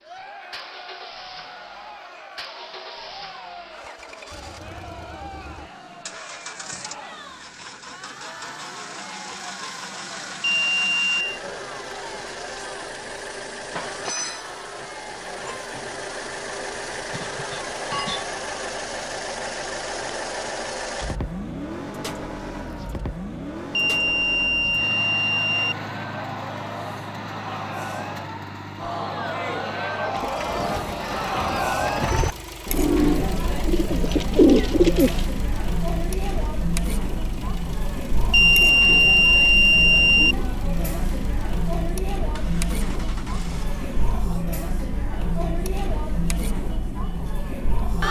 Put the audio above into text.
(no speech)